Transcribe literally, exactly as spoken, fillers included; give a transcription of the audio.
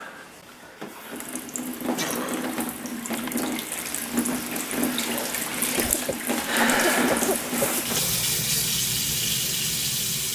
(no speech)